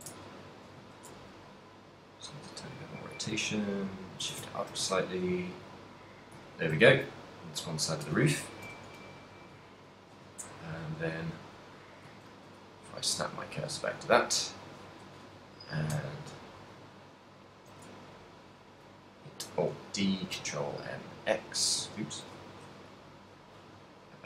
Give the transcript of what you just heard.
So turn a bit more rotation, shift it up slightly. There we go. That's one side of the roof. And then if I snap my cursor back to that and hit Alt D, Control M, X. Oops.